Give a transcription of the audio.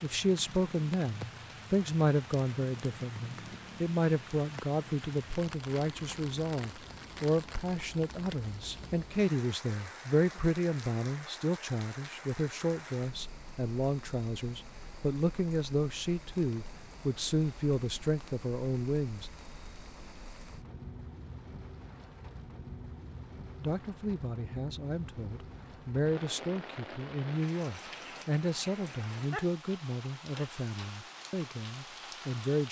If she had spoken then, things might have gone very differently. It might have brought Godfrey to the point of righteous resolve, or of passionate utterance. And Katie was there, very pretty and bonny, still childish, with her short dress and long trousers, but looking as though she too would soon feel the strength of her own wings. Dr. Fleabody has, I am told, married a storekeeper in New York, and has settled down into a good mother of a family, very gay and very